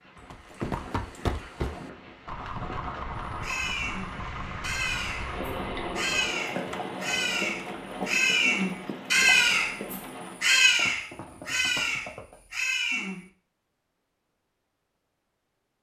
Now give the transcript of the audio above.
(no speech)